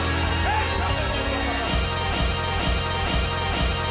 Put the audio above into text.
(no speech)